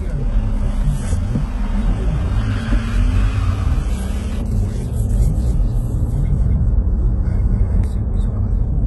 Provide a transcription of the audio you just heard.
(no speech)